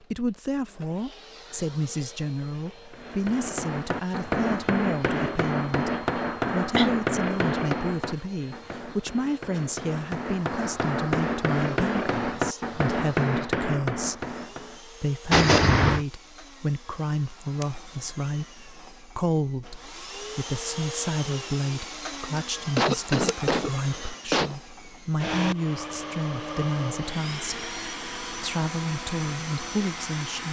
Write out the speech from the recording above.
It would therefore, said Mrs. General, be necessary to add a third moral to the payment, whatever its amount may prove to be, which my friends here have been accustomed to make to my bankers, and Heaven did curse. They found me late, when crime for wrath was rife, cold, with the suicidal blade clutched in his desperate gripe. Sure, my unused strength demands a task, travel and toil and hooves and shine.